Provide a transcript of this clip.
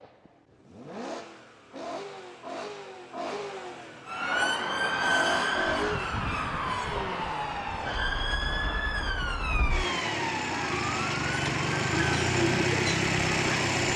(no speech)